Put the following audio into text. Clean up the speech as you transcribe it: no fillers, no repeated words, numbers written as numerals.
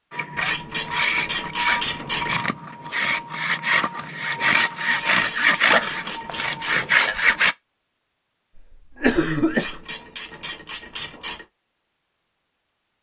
(no speech)